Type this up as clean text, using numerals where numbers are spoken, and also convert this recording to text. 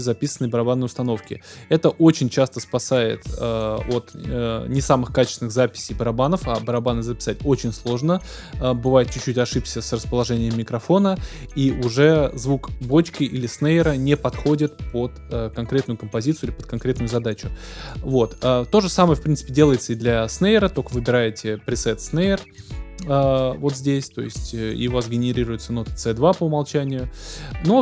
записанной барабанной установки. Это очень часто спасает от не самых качественных записей барабанов, а барабаны записать очень сложно. Бывает, чуть-чуть ошибся с расположением микрофона, и уже звук бочки или снейра не подходит под конкретную композицию или под конкретную задачу. Вот. То же самое, в принципе, делается и для снейра, только выбираете пресет снейр вот здесь, то есть и у вас генерируется нота C2 по умолчанию. Но